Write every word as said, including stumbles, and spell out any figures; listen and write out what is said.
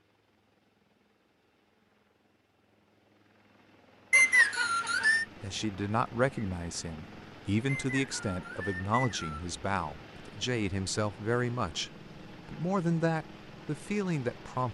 As she did not recognize him, even to the extent of acknowledging his bow. Jade himself very much. But more than that, the feeling that prompted